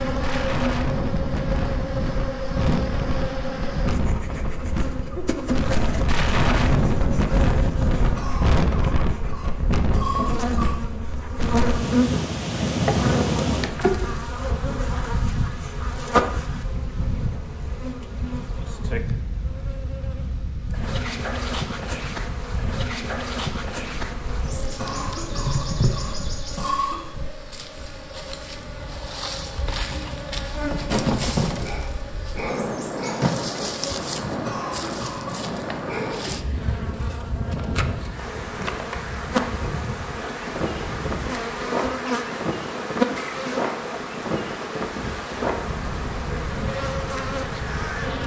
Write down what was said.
(no speech)